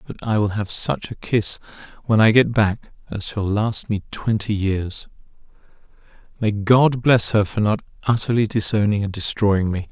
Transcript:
but I will have such a kiss when I get back as shall last me 20 years. May God bless her for not utterly disowning and destroying me.